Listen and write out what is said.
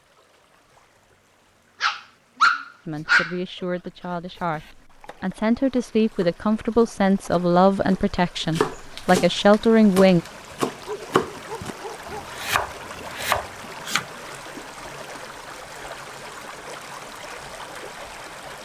That reassured the childish heart and sent her to sleep with a comfortable sense of love and protection, like a sheltering wing.